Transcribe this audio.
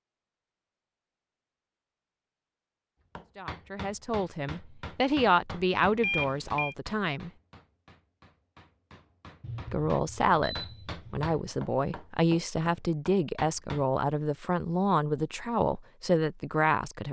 His doctor has told him that he ought to be out of doors all the time. Escarole salad. When I was a boy, I used to have to dig escarole out of the front lawn with a trowel so that the grass could have